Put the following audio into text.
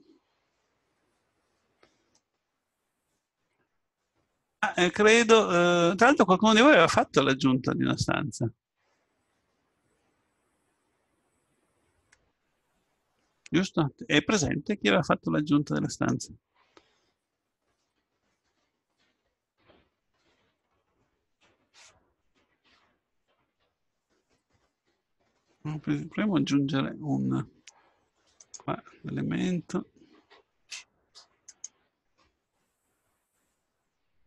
Credo, tra l'altro qualcuno di voi aveva fatto l'aggiunta di una stanza. Giusto? È presente chi aveva fatto l'aggiunta della stanza? Proviamo ad aggiungere un elemento.